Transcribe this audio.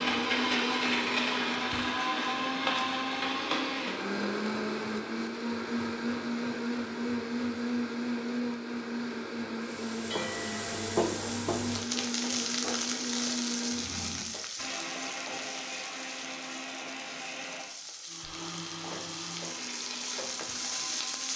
(no speech)